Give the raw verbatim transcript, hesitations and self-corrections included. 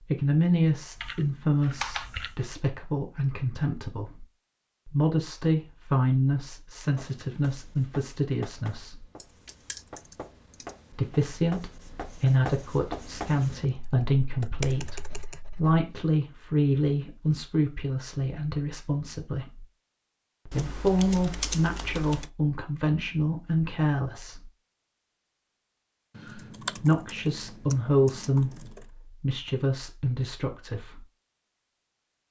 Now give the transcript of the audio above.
ignominious, infamous, despicable and contemptible. Modesty, fineness, sensitiveness and fastidiousness. Deficient, inadequate, scanty and incomplete. Lightly, freely, unscrupulously and irresponsibly. Informal, natural, unconventional and careless. Noxious, unwholesome, mischievous and destructive.